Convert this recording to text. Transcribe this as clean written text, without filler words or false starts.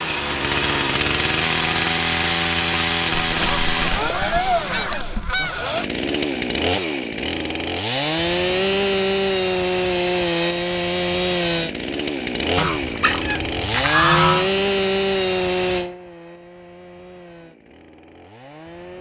(no speech)